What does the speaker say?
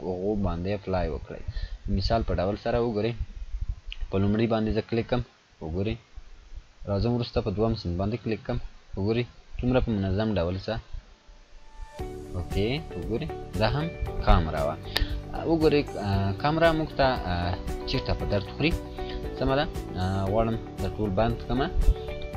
هغو باندې اپلای وکړئ. مثال په ډول سره وګورئ په لومړي باندې زه کلیک کم وګورئ راځم وروسته په دوهم صنف باندې کلیک کم وګورئ څومره په منظم ډول څه اوکې وګورئ دا هم کامرا وه. وګورئ کامرا موږ ته چېرته په درد خوري سمه ده غواړم د ټول بند کړمه